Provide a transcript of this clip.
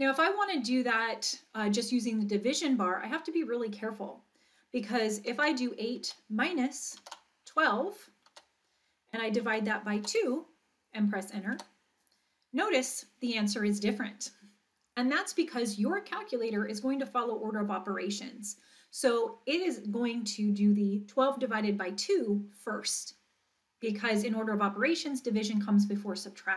Now, if I want to do that just using the division bar, I have to be really careful, because if I do 8 minus 12 and I divide that by 2 and press enter, notice the answer is different. And that's because your calculator is going to follow order of operations. So it is going to do the 12 divided by 2 first, because in order of operations, division comes before subtraction.